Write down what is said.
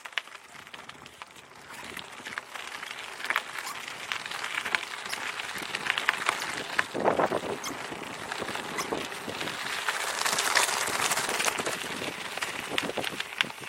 (no speech)